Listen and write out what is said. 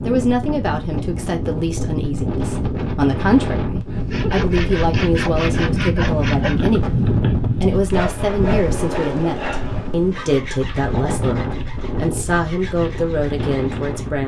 There was nothing about him to excite the least uneasiness. On the contrary, I believe he liked me as well as he was capable of liking anyone, and it was now 7 years since we had met. Jane did take that lesson, and saw him go up the road again towards Brandon.